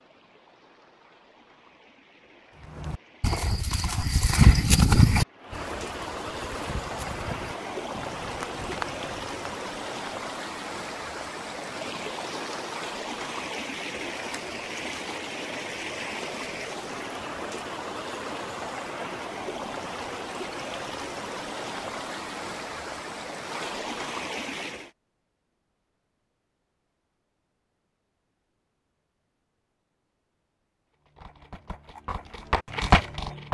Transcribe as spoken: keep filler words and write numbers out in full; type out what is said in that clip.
(no speech)